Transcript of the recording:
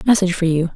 Message for you.